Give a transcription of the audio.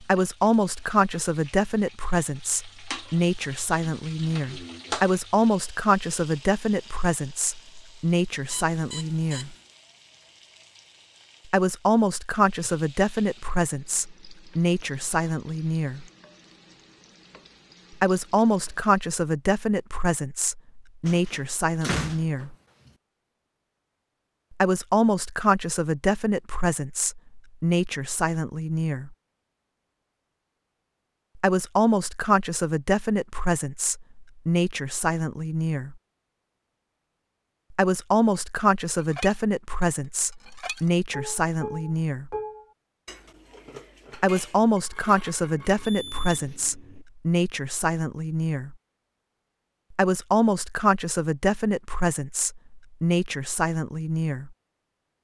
I was almost conscious of a definite presence, nature silently near. I was almost conscious of a definite presence, nature silently near. I was almost conscious of a definite presence, nature silently near. I was almost conscious of a definite presence, nature silently near. I was almost conscious of a definite presence, nature silently near. I was almost conscious of a definite presence, nature silently near. I was almost conscious of a definite presence, nature silently near. I was almost conscious of a definite presence, nature silently near. I was almost conscious of a definite presence, nature silently near.